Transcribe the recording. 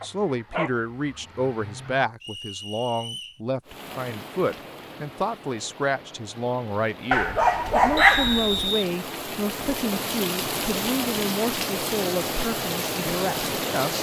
Slowly, Peter reached over his back with his long left hind foot and thoughtfully scratched his long right ear. But no primrose way, nor flicking hue could woo the remorseful soul of Perkins and the rest. Yes,